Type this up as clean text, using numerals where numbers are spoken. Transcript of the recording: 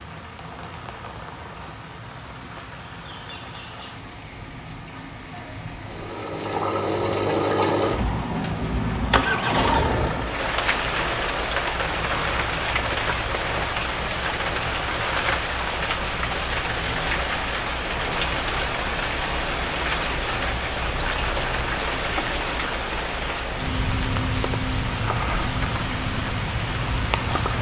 (no speech)